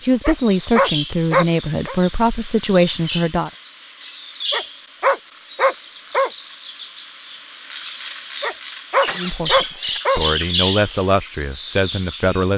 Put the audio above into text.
She was busily searching through the neighborhood for a proper situation for her daughter. Importance. Authority no less illustrious says in the Federalist